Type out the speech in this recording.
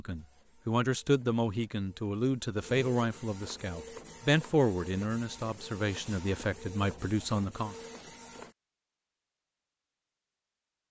who understood the Mohican to allude to the fatal rifle of the scout, bent forward in earnest observation of the effect it might produce on the conqueror.